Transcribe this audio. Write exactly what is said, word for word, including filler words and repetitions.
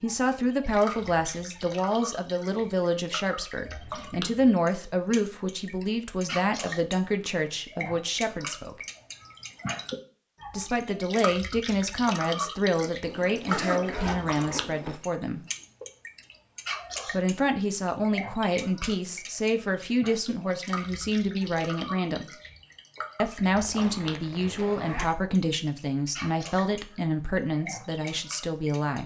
He saw through the powerful glasses the walls of the little village of Sharpsburg, and to the north a roof which he believed was that of the Dunkard church of which Shepard spoke. Despite the delay, Dick and his comrades thrilled at the great and terrible panorama spread before them. But in front he saw only quiet and peace, save for a few distant horsemen who seemed to be riding at random. Death now seemed to me the usual and proper condition of things, and I felt it an impertinence that I should still be alive.